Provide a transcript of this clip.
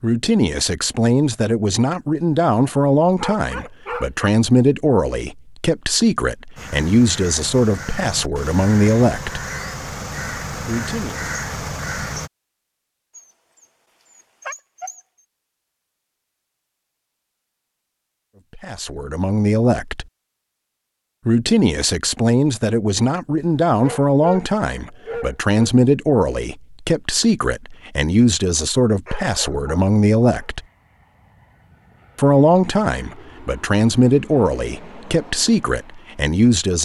Rutinius explains that it was not written down for a long time, but transmitted orally, kept secret, and used as a sort of password among the elect. Rutinius. Rutinius explains that it was not written down for a long time, but transmitted orally, kept secret, and used as a sort of password among the elect. For a long time, but transmitted orally, kept secret, and used as